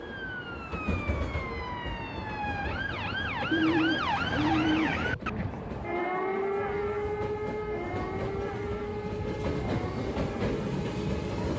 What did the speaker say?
(no speech)